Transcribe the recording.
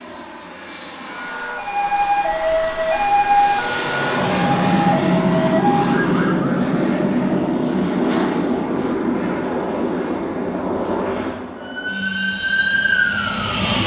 (no speech)